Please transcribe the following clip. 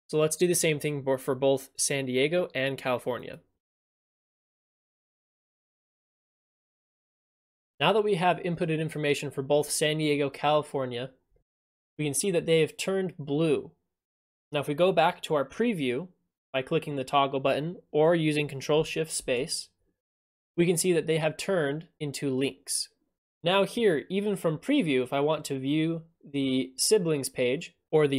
So let's do the same thing for both San Diego and California. Now that we have inputted information for both San Diego, California, we can see that they have turned blue. Now if we go back to our preview by clicking the toggle button or using Control-Shift-Space, we can see that they have turned into links. Now here, even from preview, if I want to view the siblings page or the